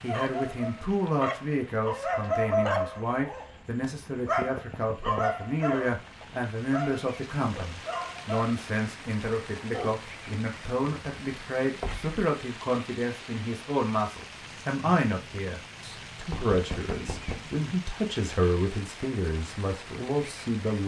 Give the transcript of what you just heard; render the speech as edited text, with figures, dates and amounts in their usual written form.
He had with him 2 large vehicles containing his wife, the necessary theatrical paraphernalia, and the members of the company. Nonsense, interrupted Lecoq in a tone that betrayed superlative confidence in his own muscles. Am I not here? Temperatures. When he touches her with his fingers must almost see the